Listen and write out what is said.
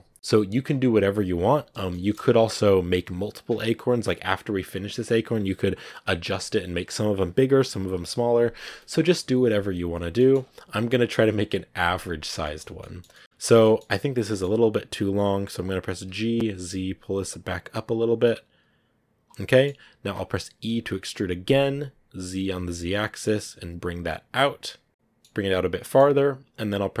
So you can do whatever you want. You could also make multiple acorns. Like after we finish this acorn, you could adjust it and make some of them bigger, some of them smaller. So just do whatever you want to do. I'm going to try to make an average sized one. So I think this is a little bit too long. So I'm going to press G, Z, pull this back up a little bit. Okay, now I'll press E to extrude again, Z on the Z axis and bring that out. Bring it out a bit farther, and then I'll press